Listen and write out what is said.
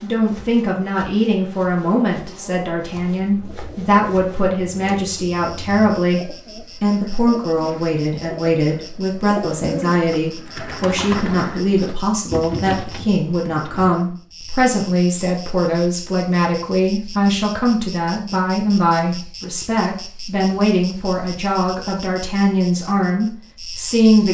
"Don't think of not eating for a moment," said D'Artagnan; "that would put his Majesty out terribly." And the poor girl waited and waited, with breathless anxiety, for she could not believe it possible that the king would not come. "Presently," said Porthos, phlegmatically; "I shall come to that by and by." Respect, then waiting for a jog of D'Artagnan's arm, seeing the